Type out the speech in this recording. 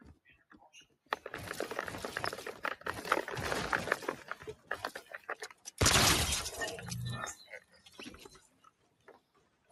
(no speech)